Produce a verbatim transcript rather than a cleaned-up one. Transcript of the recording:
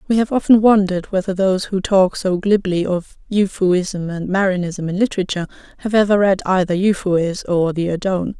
We have often wondered whether those who talk so glibly of Euphuism and Marianism in literature have ever read either Euphues or the Adone.